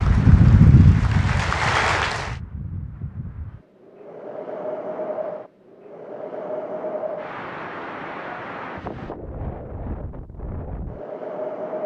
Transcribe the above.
(no speech)